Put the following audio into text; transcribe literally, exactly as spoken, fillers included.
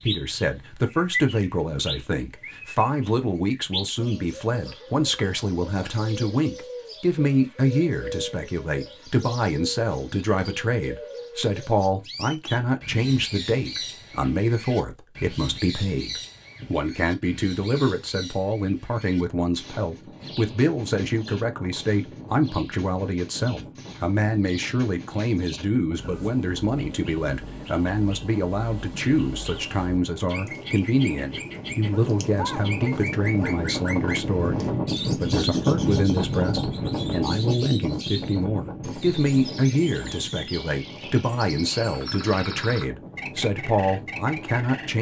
Peter said, "The first of April, as I think. Five little weeks will soon be fled. One scarcely will have time to wink. Give me a year to speculate, to buy and sell, to drive a trade." Said Paul, "I cannot change the date. On May the fourth it must be paid." "One can't be too deliberate," said Paul, "in parting with one's pelf. With bills, as you correctly state, I'm punctuality itself. A man may surely claim his dues, but when there's money to be lent, a man must be allowed to choose such times as are convenient. You little guess how deep it drained my slender store. But there's a heart within this breast, and I will lend you fifty more. Give me a year to speculate, to buy and sell, to drive a trade." Said Paul, "I cannot change